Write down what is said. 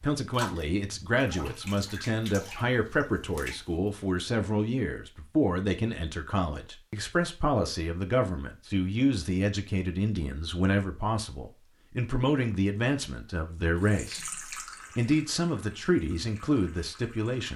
Consequently, its graduates must attend a higher preparatory school for several years before they can enter college. The express policy of the government to use the educated Indians whenever possible in promoting the advancement of their race. Indeed, some of the treaties include the stipulation